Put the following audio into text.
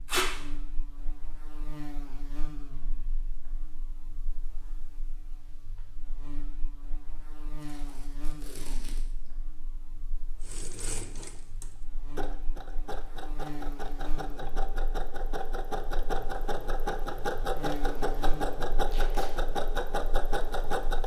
(no speech)